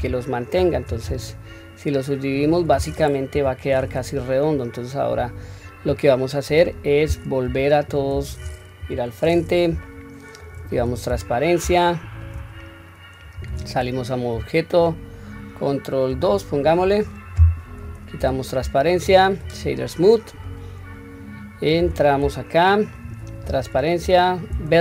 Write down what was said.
que los mantenga. Entonces si lo subdividimos básicamente va a quedar casi redondo. Entonces ahora lo que vamos a hacer es volver a todos ir al frente, activamos transparencia, salimos a modo objeto, control 2, pongámosle, quitamos transparencia, shader smooth, entramos acá, transparencia,